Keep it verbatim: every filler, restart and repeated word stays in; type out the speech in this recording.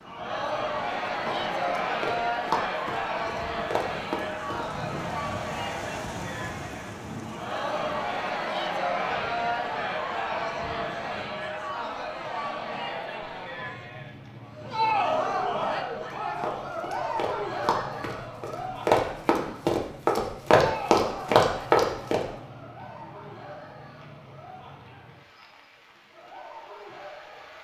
(no speech)